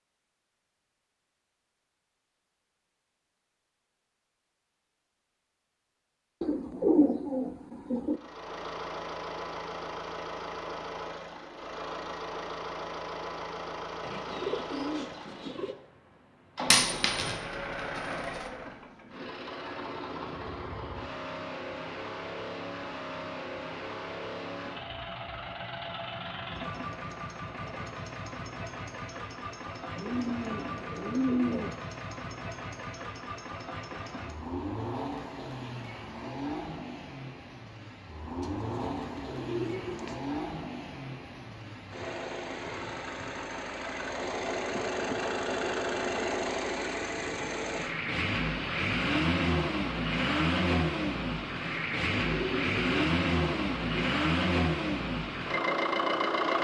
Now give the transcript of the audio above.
(no speech)